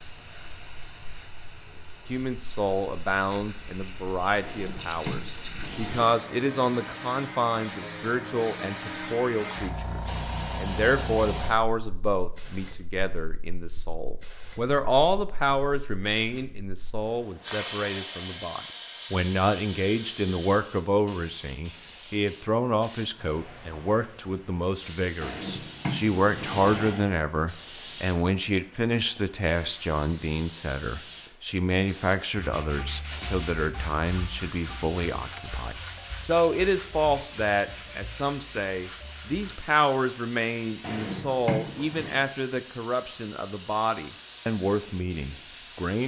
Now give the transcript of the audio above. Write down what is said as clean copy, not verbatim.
Human soul abounds in a variety of powers, because it is on the confines of spiritual and corporeal creatures, and therefore the powers of both meet together in the soul. Whether all the powers remain in the soul when separated from the body. When not engaged in the work of overseeing, he had thrown off his coat and worked with the most vigorous. She worked harder than ever, and when she had finished the task John Dean set her, she manufactured others so that her time should be fully occupied. So it is false that, as some say, these powers remain in the soul even after the corruption of the body. And worth meeting. Grain